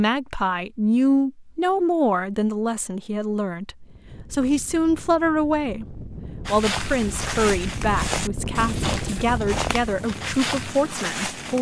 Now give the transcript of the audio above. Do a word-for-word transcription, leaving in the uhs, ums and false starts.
Magpie knew no more than the lesson he had learned, so he soon fluttered away, while the prince hurried back to his castle to gather together a troop of horsemen.